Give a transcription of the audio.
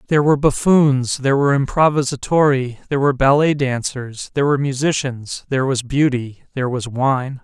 There were buffoons, there were improvisatori, there were ballet dancers, there were musicians, there was beauty, there was wine.